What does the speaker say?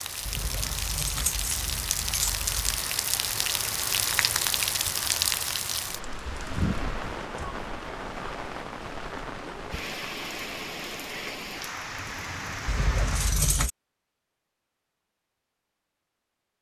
(no speech)